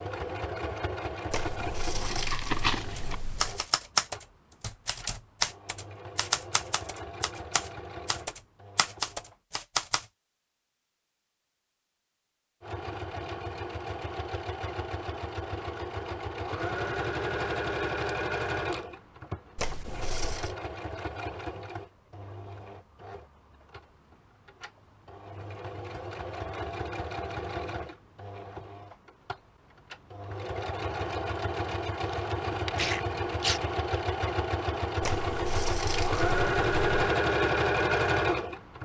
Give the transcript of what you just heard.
(no speech)